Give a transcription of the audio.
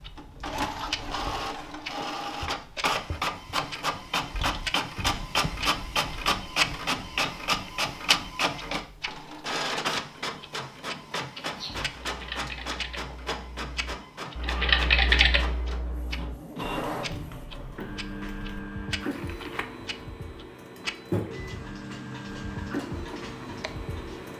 (no speech)